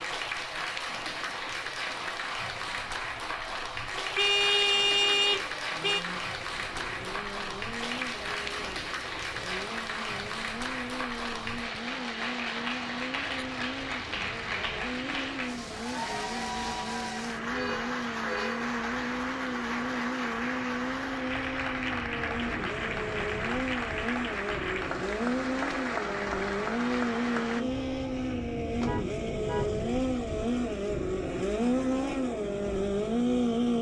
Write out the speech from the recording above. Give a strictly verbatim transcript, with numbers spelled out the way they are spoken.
(no speech)